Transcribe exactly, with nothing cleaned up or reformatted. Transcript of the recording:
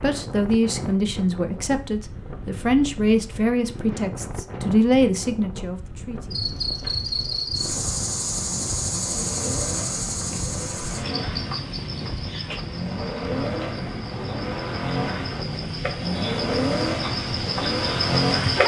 But though these conditions were accepted, the French raised various pretexts to delay the signature of the treaty.